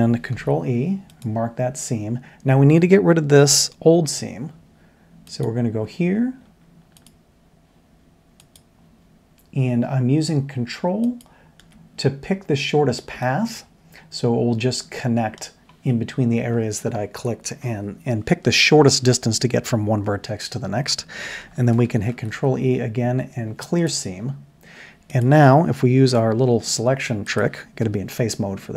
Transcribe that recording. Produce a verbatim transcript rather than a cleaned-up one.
And Control E, mark that seam. Now we need to get rid of this old seam. So we're going to go here. And I'm using Control to pick the shortest path. So it will just connect in between the areas that I clicked and, and pick the shortest distance to get from one vertex to the next. And then we can hit Control E again and clear seam. And now if we use our little selection trick, got to be in face mode for